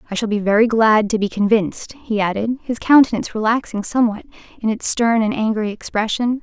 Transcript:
"I shall be very glad to be convinced," he added, his countenance relaxing somewhat in its stern and angry expression.